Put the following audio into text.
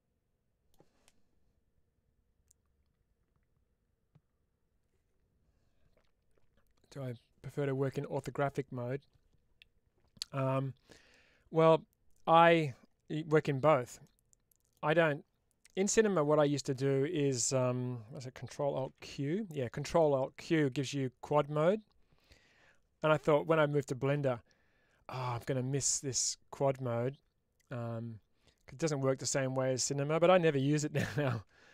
Do I prefer to work in orthographic mode? Well, I work in both. In Cinema, what I used to do is, what's it, Control-Alt-Q? Yeah, Control-Alt-Q gives you quad mode. And I thought when I moved to Blender, I'm going to miss this quad mode. It doesn't work the same way as Cinema, but I never use it now.